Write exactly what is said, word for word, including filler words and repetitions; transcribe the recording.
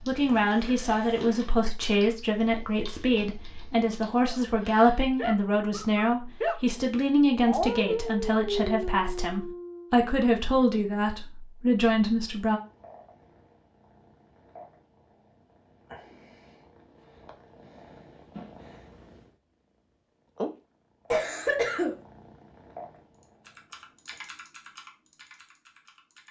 Looking round he saw that it was a post chaise driven at great speed, and as the horses were galloping and the road was narrow, he stood leaning against a gate until it should have passed him. "I could have told you that," rejoined Mister Brown.